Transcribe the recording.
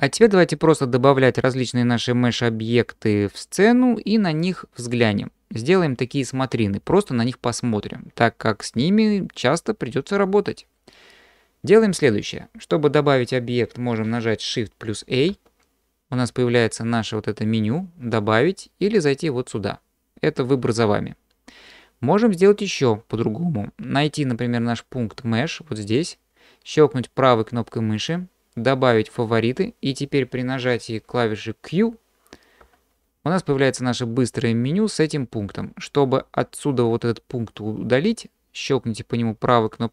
А теперь давайте просто добавлять различные наши mesh-объекты в сцену и на них взглянем. Сделаем такие смотрины, просто на них посмотрим, так как с ними часто придется работать. Делаем следующее. Чтобы добавить объект, можем нажать Shift плюс A. У нас появляется наше вот это меню «Добавить» или зайти вот сюда. Это выбор за вами. Можем сделать еще по-другому. Найти, например, наш пункт Mesh вот здесь, щелкнуть правой кнопкой мыши, добавить фавориты, и теперь при нажатии клавиши Q у нас появляется наше быстрое меню с этим пунктом. Чтобы отсюда вот этот пункт удалить, щелкните по нему правой кнопкой